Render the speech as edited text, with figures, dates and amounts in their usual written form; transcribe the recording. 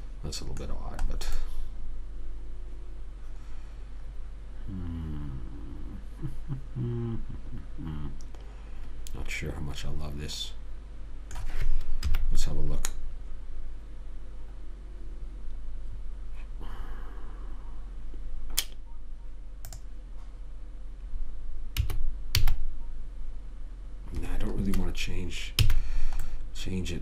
That's a little bit odd, but not sure how much I love this. Let's have a look. I don't really want to change it.